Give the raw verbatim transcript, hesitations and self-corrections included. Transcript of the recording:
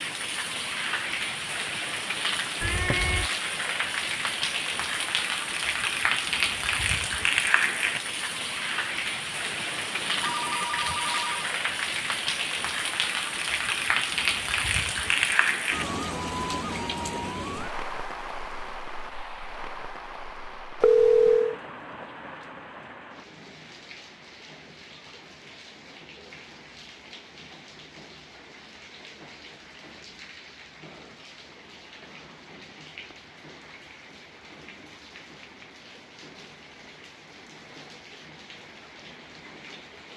(no speech)